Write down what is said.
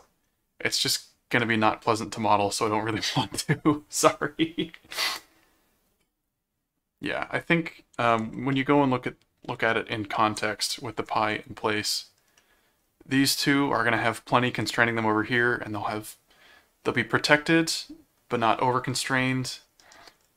It's just going to be not pleasant to model, so I don't really want to. Sorry. Yeah, I think when you go and look at it in context with the Pi in place, these two are going to have plenty constraining them over here, and they'll be protected, but not over-constrained.